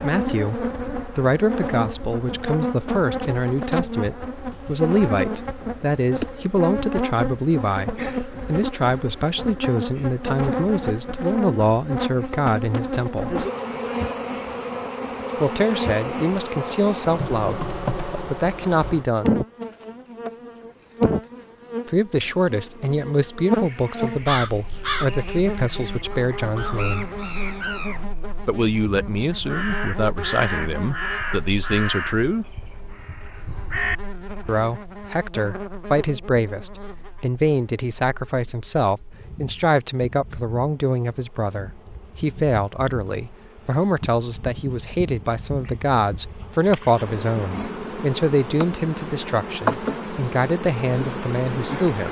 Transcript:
Matthew, the writer of the Gospel which comes the first in our New Testament, was a Levite, that is, he belonged to the tribe of Levi, and this tribe was specially chosen in the time of Moses to learn the law and serve God in his temple. Voltaire said, "We must conceal self-love, but that cannot be done." 3 of the shortest and yet most beautiful books of the Bible are the 3 epistles which bear John's name. But will you let me assume, without reciting them, that these things are true? Hector fight his bravest. In vain did he sacrifice himself and strive to make up for the wrongdoing of his brother. He failed utterly, for Homer tells us that he was hated by some of the gods for no fault of his own, and so they doomed him to destruction, and guided the hand of the man who slew him